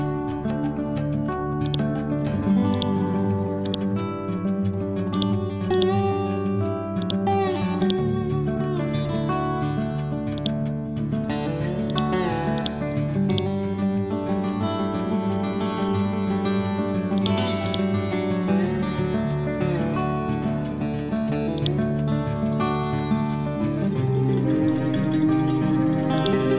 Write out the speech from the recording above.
(no speech)